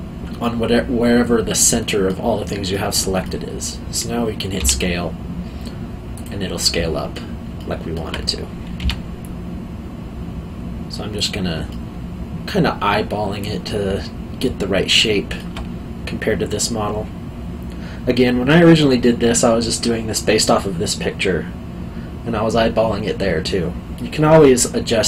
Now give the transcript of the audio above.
on wherever the center of all the things you have selected is. So now we can hit scale, and it'll scale up like we want it to. So I'm just gonna kind of eyeballing it to get the right shape compared to this model. Again, when I originally did this, I was just doing this based off of this picture, and I was eyeballing it there too. You can always adjust